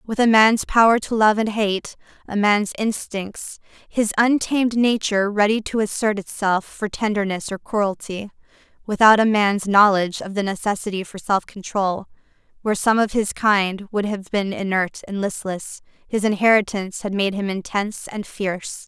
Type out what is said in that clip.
With a man's power to love and hate, a man's instincts, his untamed nature ready to assert itself for tenderness or cruelty, without a man's knowledge of the necessity for self-control, where some of his kind would have been inert and listless, his inheritance had made him intense and fierce.